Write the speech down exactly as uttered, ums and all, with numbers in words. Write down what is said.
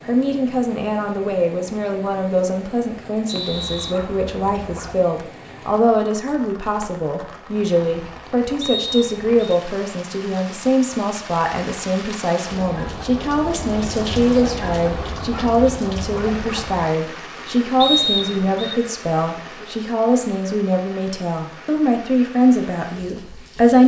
Her meeting Cousin Ann on the way was merely one of those unpleasant coincidences with which life is filled, although it is hardly possible, usually, for two such disagreeable persons to be on the same small spot at the same precise moment. She called a sneeze till she was tired, she called a sneeze till we perspired, she called a sneeze we never could spell, she called a sneeze we never may tell. Told my three friends about you, as I